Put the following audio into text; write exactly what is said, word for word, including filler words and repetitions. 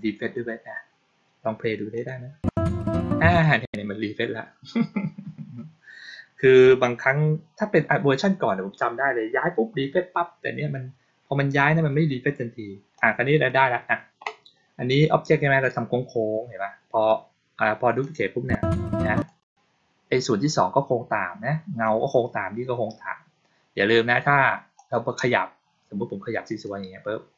รีเฟรชด้วยอ่ะลองเพลย์ดูได้ได้นะอ่าเนี่ยมันรีเฟรชละ คือบางครั้งถ้าเป็นเวอร์ชันก่อนผมจำได้เลยย้ายปุ๊บรีเฟรชปั๊บแต่เนี้ยมันพอมันย้ายเนี่ยมันไม่รีเฟรชทันทีอ่ะคราวนี้ได้ได้ละอ่ะอันนี้ object ใช่ไหมเราทำโค้งๆเห็นป่ะพออ่าพอดูพิเคทปุ๊บเนี่ยนะไอ้ส่วนที่สองก็โค้งตามนะเงาก็โค้งตามนี่ก็โค้งตามอย่าลืมนะถ้าเราขยับสมมติผมขยับสีสวยอย่างเงี้ยปุ๊บ